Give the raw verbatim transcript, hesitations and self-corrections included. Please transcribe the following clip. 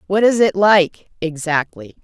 What is it like, exactly?